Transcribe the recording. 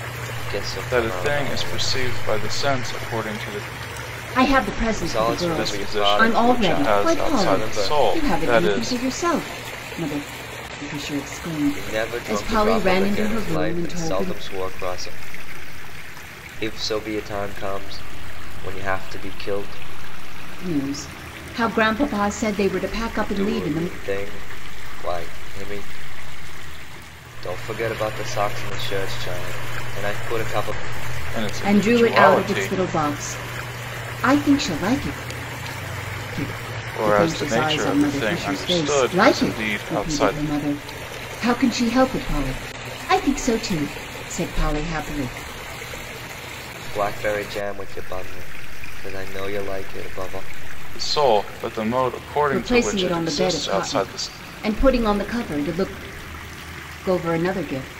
That a thing is perceived by the sense according to the... I have the presence of the girl. I'm already quite hollow. You have it for yourself, Mother Fisher exclaimed, as Polly ran into her room and told him. Swore across him. If so be a time comes when you have to be killed. News. How Grandpapa said they were to pack up and leave in them. Why, Himmy, don't forget about the socks and the shirts, child. And I put a couple... And drew it out of its little box. I think she'll like it. Or as the nature of the thing understood is indeed outside the mother. How can she help it, Polly? I think so too, said Polly happily. Blackberry jam with your bun, because I know you like it above all. The soul, but the mode according to which it exists outside the... And putting on the cover to look over another gift.